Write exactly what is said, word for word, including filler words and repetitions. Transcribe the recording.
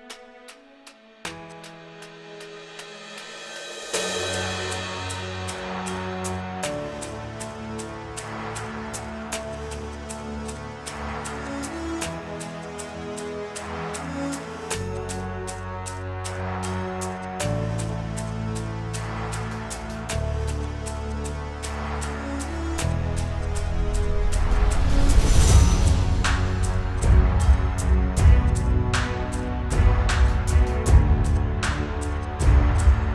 (no speech)